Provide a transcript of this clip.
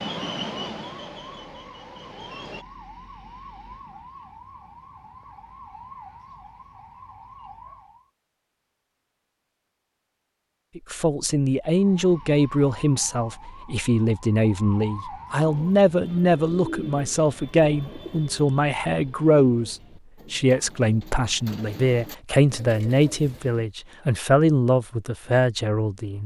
Faults in the angel Gabriel himself if he lived in Avonlea. I'll never look at myself again until my hair grows, she exclaimed passionately. Vere came to their native village and fell in love with the fair Geraldine.